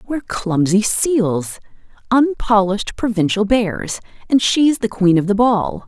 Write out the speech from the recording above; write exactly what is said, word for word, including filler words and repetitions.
We're clumsy seals, unpolished provincial bears, and she's the queen of the ball.